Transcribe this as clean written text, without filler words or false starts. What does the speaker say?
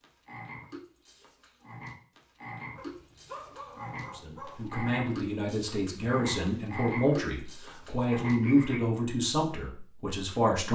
who commanded the United States garrison in Fort Moultrie, quietly moved it over to Sumter, which is far stronger.